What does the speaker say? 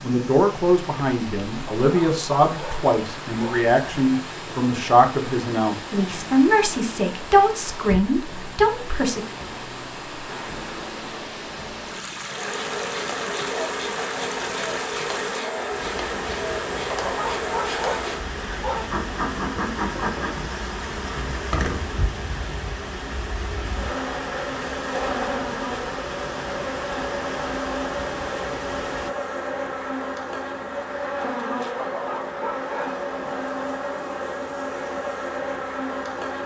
When the door closed behind him, Olivia sobbed twice in reaction from the shock of his announcement. Please, for mercy's sake, don't scream. Don't persecute.